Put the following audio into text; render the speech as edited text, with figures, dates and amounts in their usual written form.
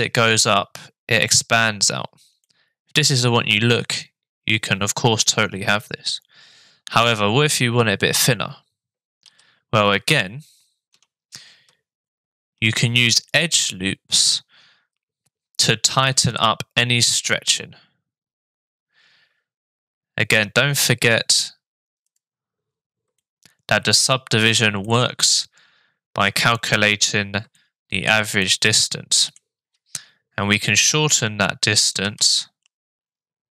it goes up, it expands out. If this is the one you look, you can of course totally have this. However, what if you want it a bit thinner? Well, again, you can use edge loops to tighten up any stretching. Again, don't forget that the subdivision works by calculating the average distance. And we can shorten that distance